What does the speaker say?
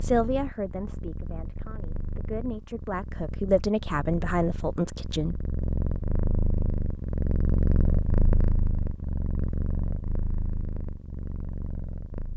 Sylvia heard them speak of Aunt Connie, the good-natured black cook who lived in a cabin behind the Fultons' kitchen.